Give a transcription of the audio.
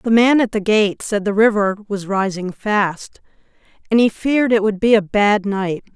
The man at the gate said the river was rising fast, and he feared it would be a bad night.